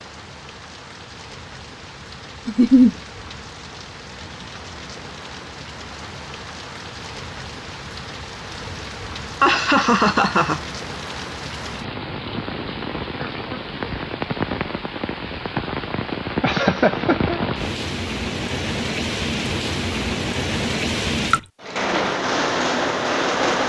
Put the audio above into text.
(no speech)